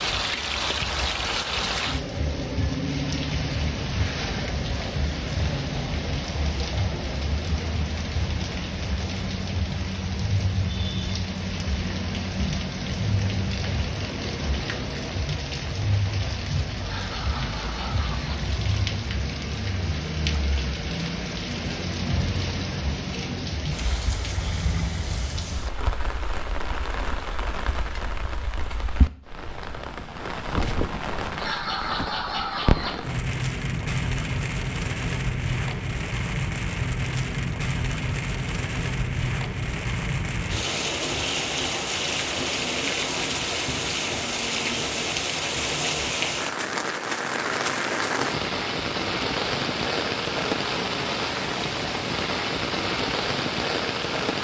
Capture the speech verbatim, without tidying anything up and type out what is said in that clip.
(no speech)